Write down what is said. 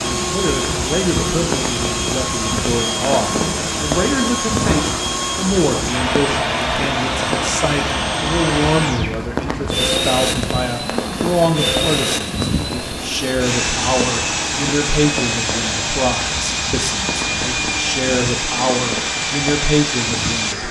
Raiders are putting the Raiders are temptation for more than ambition. Candidates get sight overwhelmingly of their interests espoused by a throng of partisans who share the power in their patriotism and prize. Share the power in their patriotism